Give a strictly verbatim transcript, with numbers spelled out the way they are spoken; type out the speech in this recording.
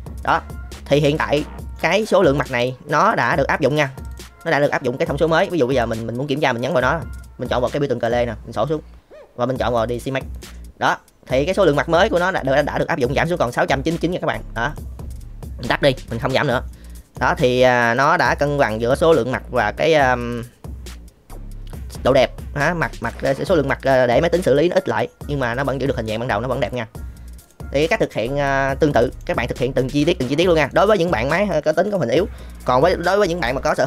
Đó, thì hiện tại cái số lượng mặt này nó đã được áp dụng nha, nó đã được áp dụng cái thông số mới. Ví dụ bây giờ mình mình muốn kiểm tra, mình nhấn vào nó, mình chọn vào cái biểu tượng cờ lê nè, mình xổ xuống và mình chọn vào đê xê max. Đó, thì cái số lượng mặt mới của nó đã được, đã được áp dụng giảm xuống còn sáu trăm chín mươi chín nha các bạn. Đó, mình tắt đi, mình không giảm nữa. Đó thì à, nó đã cân bằng giữa số lượng mặt và cái um, độ đẹp ha, mặt mặt số lượng mặt để máy tính xử lý nó ít lại nhưng mà nó vẫn giữ được hình dạng ban đầu, nó vẫn đẹp nha. Thì cái cách thực hiện uh, tương tự, các bạn thực hiện từng chi tiết từng chi tiết luôn nha. Đối với những bạn máy có tính có hình yếu, còn với đối với những bạn mà có sở